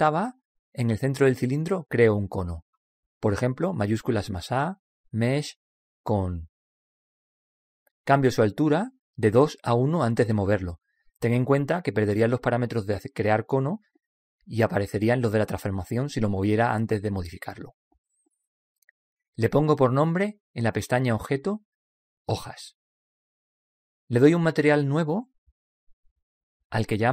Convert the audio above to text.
octava, en el centro del cilindro creo un cono. Por ejemplo, mayúsculas más A, mesh, con. Cambio su altura de 2 a 1 antes de moverlo. Ten en cuenta que perderían los parámetros de crear cono y aparecerían los de la transformación si lo moviera antes de modificarlo. Le pongo por nombre, en la pestaña Objeto, Hojas. Le doy un material nuevo al que llamo